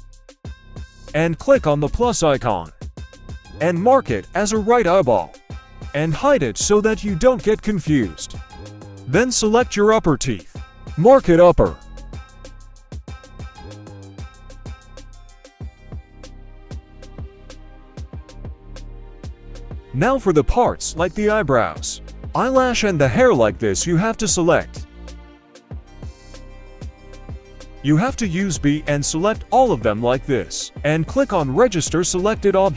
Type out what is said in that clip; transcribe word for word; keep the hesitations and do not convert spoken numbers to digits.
and click on the plus icon and mark it as a right eyeball and hide it so that you don't get confused. Then select your upper teeth. Mark it upper. Now for the parts like the eyebrows, eyelash and the hair like this, you have to select. You have to use B and select all of them like this, and click on Register Selected Object.